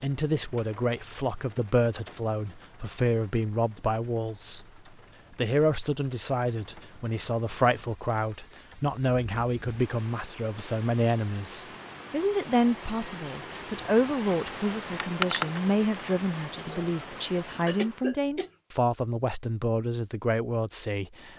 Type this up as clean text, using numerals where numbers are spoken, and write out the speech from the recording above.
Into this wood a great flock of the birds had flown, for fear of being robbed by wolves. The hero stood undecided when he saw the frightful crowd, not knowing how he could become master over so many enemies. Isn't it then possible that overwrought physical condition may have driven her to the belief that she is hiding from danger? Far from the western borders of the Great World Sea,